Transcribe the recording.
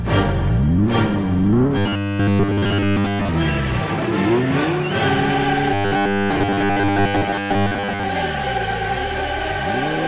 (no speech)